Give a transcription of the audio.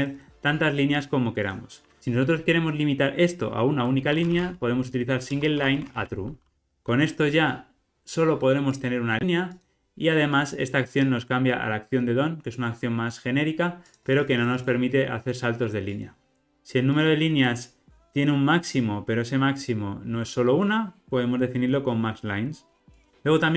tantas líneas como queramos. Si nosotros queremos limitar esto a una única línea, podemos utilizar single line a true. Con esto ya solo podremos tener una línea y además esta acción nos cambia a la acción de done, que es una acción más genérica, pero que no nos permite hacer saltos de línea. Si el número de líneas tiene un máximo, pero ese máximo no es solo una, podemos definirlo con max lines. Luego también